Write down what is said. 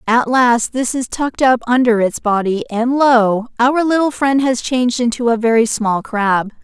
At last, this is tucked up under its body, and lo, our little friend has changed into a very small crab.